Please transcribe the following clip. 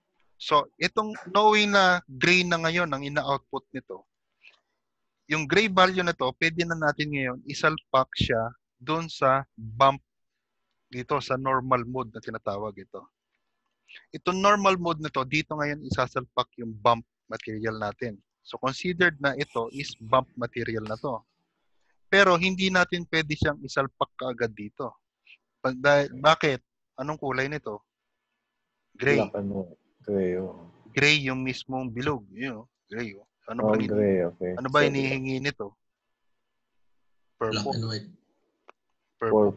So, itong knowing na gray na ngayon ang ina-output nito, yung gray value na to, pwede na natin ngayon isalpak siya doon sa bump dito sa normal mode na tinatawag ito. Itong normal mode na to, dito ngayon isasalpak yung bump material natin. So, considered na ito is bump material na to. Pero, hindi natin pwede siyang isalpak kaagad dito. Bakit? Anong kulay nito? Gray. Gray yung mismong bilog. You know, gray. Ano ba gray, okay. Ano ba hinihingi nito? Purple. Black and white. Purple.